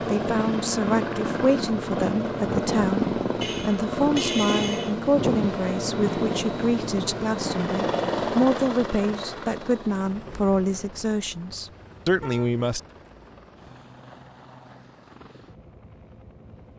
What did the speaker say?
They found Sir Ratcliffe waiting for them at the town, and the fond smile and cordial embrace with which he greeted Glastonbury more than repaid that good man for all his exertions. Certainly we must